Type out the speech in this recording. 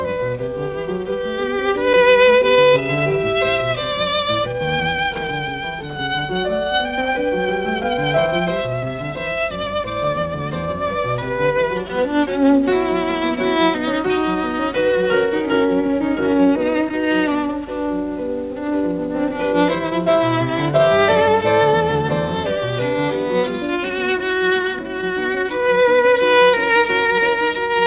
(no speech)